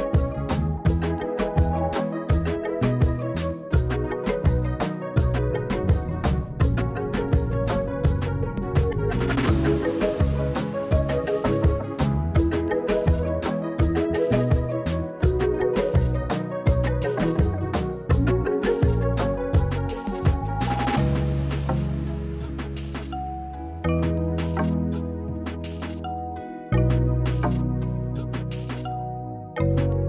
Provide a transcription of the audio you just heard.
(no speech)